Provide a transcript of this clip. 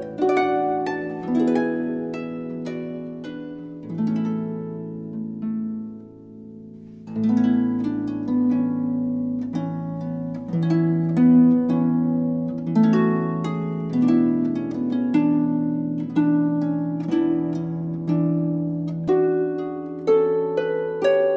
(no speech)